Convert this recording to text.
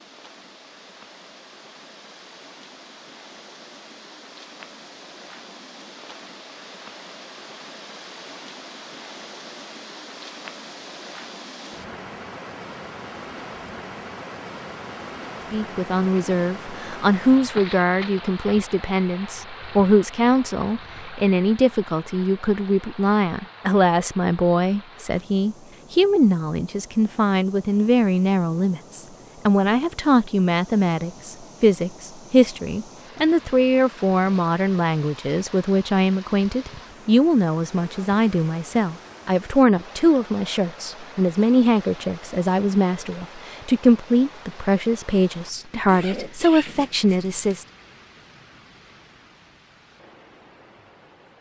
Speak with unreserve, on whose regard you can place dependence, or whose counsel, in any difficulty, you could rely on. Alas, my boy, said he, human knowledge is confined within very narrow limits, and when I have taught you mathematics, physics, history, and the 3 or 4 modern languages with which I am acquainted, you will know as much as I do myself. I have torn up 2 of my shirts, and as many handkerchiefs as I was master of, to complete the precious pages. Hearted, so affectionate a sister.